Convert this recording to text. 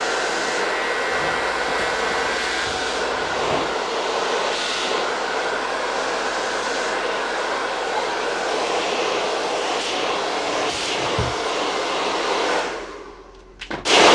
(no speech)